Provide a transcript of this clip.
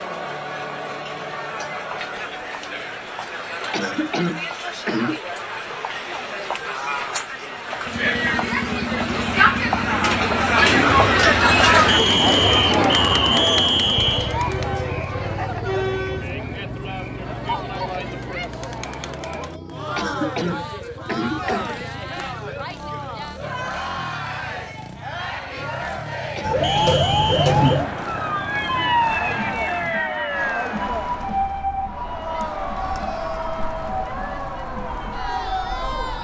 (no speech)